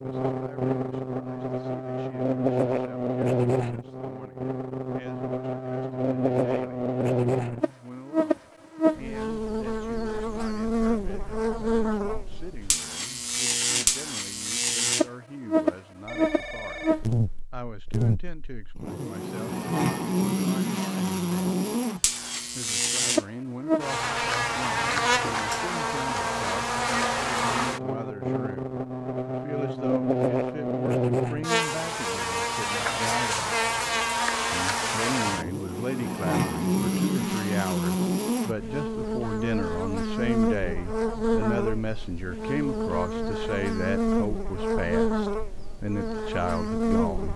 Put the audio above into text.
I was too intent to explain myself. Mrs. Clavering went across the mother's room. I feel as though if it were to bring him back again, I could not die. Henry was Lady Clavering for 2 or 3 hours, but just before dinner on the same day, another messenger came across to say that hope was past and that the child had gone.